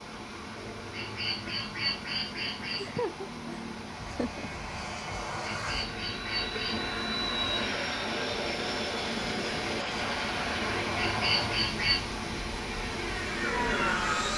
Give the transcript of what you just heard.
(no speech)